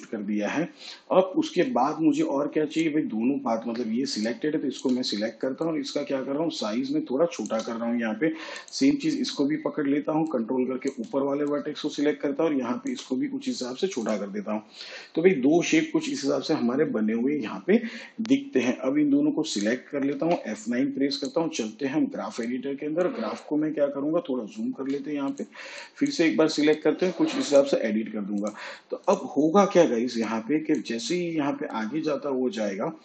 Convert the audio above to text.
कर दिया है। अब उसके बाद मुझे और क्या चाहिए भाई, दोनों पाथ मतलब ये सिलेक्टेड है तो इसको मैं सिलेक्ट करता हूँ, इसका क्या कर रहा हूँ साइज में थोड़ा छोटा कर रहा हूँ। यहाँ पे सेम चीज इसको भी पकड़ लेता हूँ, कंट्रोल करके ऊपर वाले वर्टेक्स को सिलेक्ट करता हूँ और यहाँ पे इसको भी कुछ हिसाब से छोटा कर देता हूँ। तो भाई दो शेप कुछ इस हिसाब से हमारे बने हुए यहाँ पे दिखते हैं। अब इन दोनों को सिलेक्ट कर लेता हूँ, F9 प्रेस करता हूँ, चलते हैं हम ग्राफ एडिटर के अंदर। ग्राफ को मैं क्या करूंगा थोड़ा जूम कर लेते हैं, यहाँ पे फिर से एक बार सिलेक्ट करते हैं, कुछ इस हिसाब से एडिट कर दूंगा। तो अब होगा क्या गाइस यहाँ पे कि जैसे ही यहाँ पे आगे जाता वो जाएगा